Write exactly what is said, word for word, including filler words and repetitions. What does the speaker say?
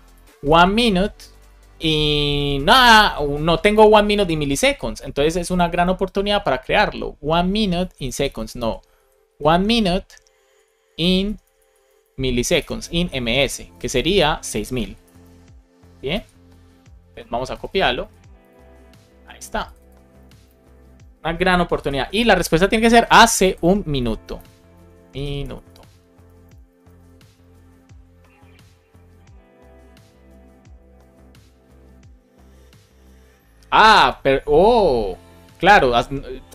one minute y nada, no tengo one minute y milliseconds. Entonces es una gran oportunidad para crearlo. One minute in seconds, no. One minute in milliseconds, in M S, que sería seis mil. Bien. Entonces vamos a copiarlo. Ahí está. Una gran oportunidad. Y la respuesta tiene que ser hace un minuto. Minuto. Ah, pero... Oh, claro.